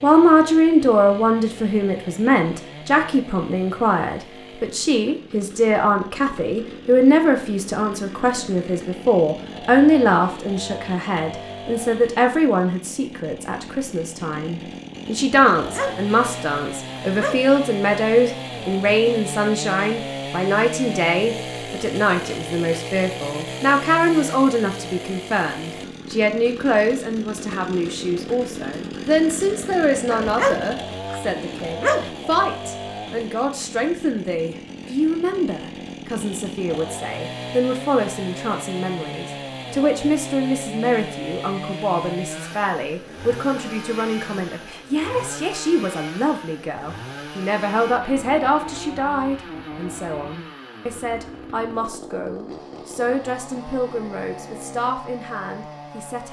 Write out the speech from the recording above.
While Marjorie and Dora wondered for whom it was meant, Jackie promptly inquired, but she, his dear Aunt Cathy, who had never refused to answer a question of his before, only laughed and shook her head, and said that everyone had secrets at Christmas time. And she danced, and must dance, over fields and meadows, in rain and sunshine, by night and day, but at night it was the most fearful. Now Karen was old enough to be confirmed. She had new clothes and was to have new shoes also. Then since there is none other, said the king, fight, and God strengthen thee. Do you remember? Cousin Sophia would say, then would follow some entrancing memories, to which Mr. and Mrs. Merrithew, Uncle Bob and Mrs. Fairley would contribute a running comment of, yes, she was a lovely girl. He never held up his head after she died, and so on. I said, I must go. So dressed in pilgrim robes, with staff in hand, he set